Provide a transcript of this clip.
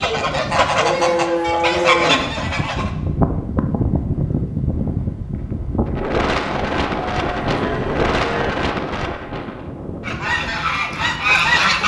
(no speech)